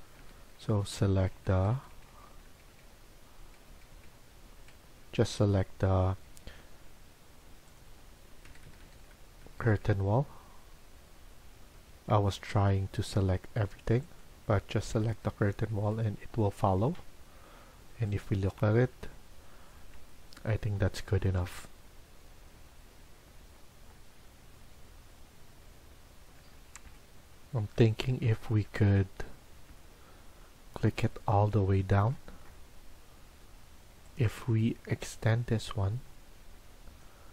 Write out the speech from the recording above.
So select the, just select the curtain wall. I was trying to select everything, but just select the curtain wall and it will follow. And if we look at it, I think that's good enough. I'm thinking if we could click it all the way down. If we extend this one,